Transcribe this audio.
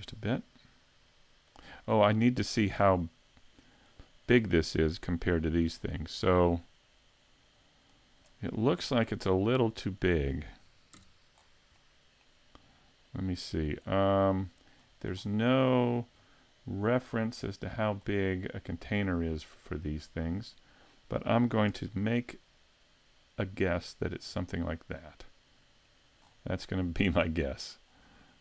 Just a bit. Oh, I need to see how big this is compared to these things. So it looks like it's a little too big. Let me see. There's no reference as to how big a container is for these things, but I'm going to make a guess that it's something like that. That's going to be my guess.